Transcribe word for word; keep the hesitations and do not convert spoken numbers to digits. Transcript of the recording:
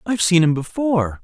I've seen him before.